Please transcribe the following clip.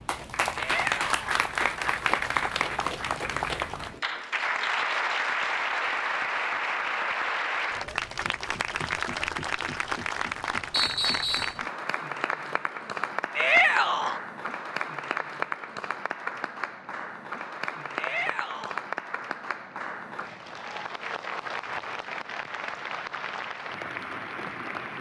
(no speech)